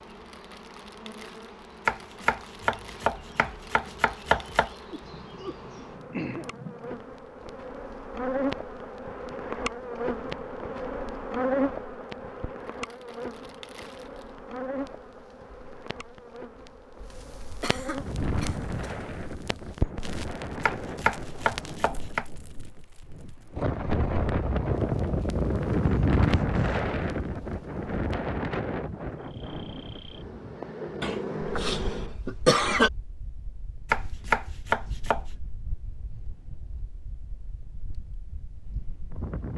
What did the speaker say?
(no speech)